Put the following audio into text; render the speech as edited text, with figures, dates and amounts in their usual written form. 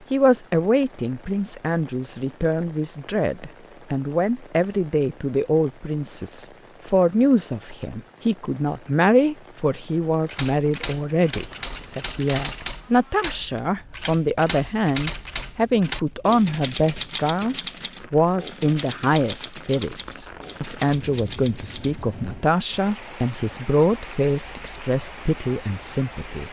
He was awaiting Prince Andrew's return with dread, and went every day to the old prince's for news of him. He could not marry, for he was married already, said Pierre. Natásha, on the other hand, having put on her best gown, was in the highest spirits. Prince Andrew was going to speak of Natásha, and his broad face expressed pity and sympathy.